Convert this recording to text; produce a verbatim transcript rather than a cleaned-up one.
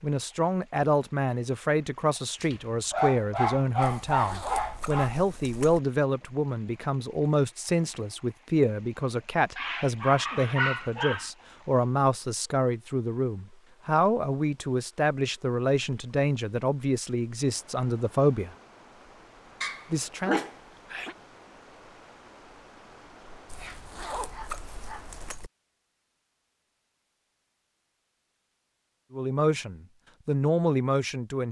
when a strong adult man is afraid to cross a street or a square of his own hometown, when a healthy, well-developed woman becomes almost senseless with fear because a cat has brushed the hem of her dress or a mouse has scurried through the room. How are we to establish the relation to danger that obviously exists under the phobia? This trans... emotion, the normal emotion to